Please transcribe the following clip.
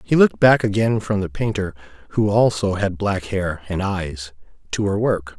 He looked back again from the painter, who also had black hair and eyes, to her work.